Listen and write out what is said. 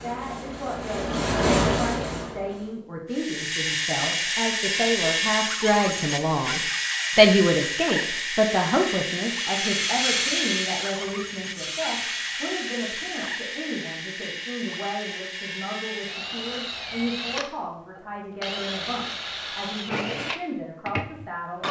That is what makes Jack started saying or thinking to himself as the sailor half dragged him along that he would escape, but the hopelessness of his ever carrying that resolution into effect would have been apparent to anyone who could have seen the way in which his muzzle was secured and his four paws were tied together in a bunch as he handed Crimson across the saddle